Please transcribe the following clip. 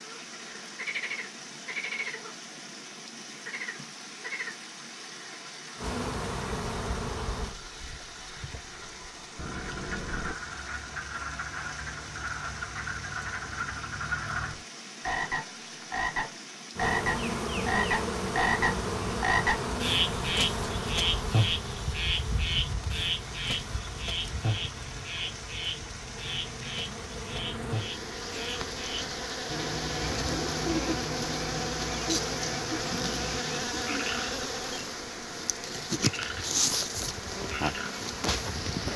(no speech)